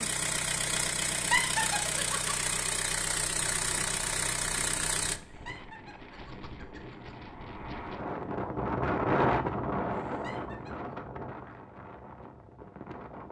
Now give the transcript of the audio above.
(no speech)